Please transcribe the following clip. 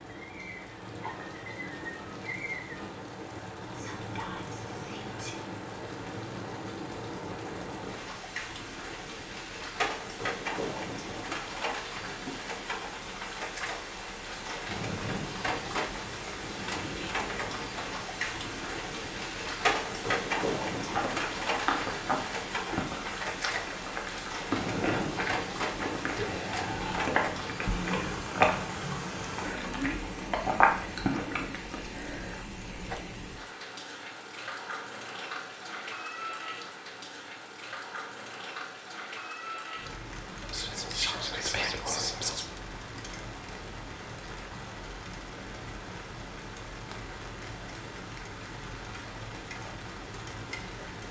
(no speech)